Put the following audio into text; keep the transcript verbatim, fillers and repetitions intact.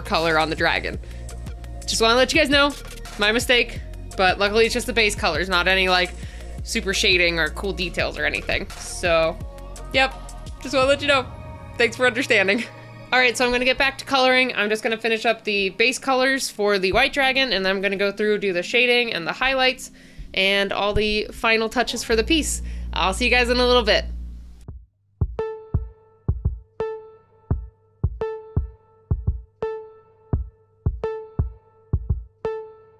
color on the dragon. Just want to let you guys know, my mistake, but luckily it's just the base colors, not any like super shading or cool details or anything. So, yep, just want to let you know. Thanks for understanding. All right, so I'm gonna get back to coloring. I'm just gonna finish up the base colors for the white dragon, and then I'm gonna go through, do the shading and the highlights and all the final touches for the piece. I'll see you guys in a little bit.